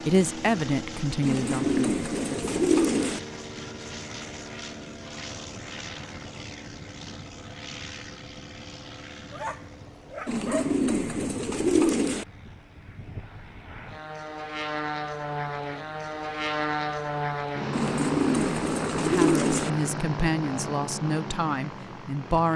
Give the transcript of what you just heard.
It is evident, continued the doctor, Hatteras and his companions lost no time in barring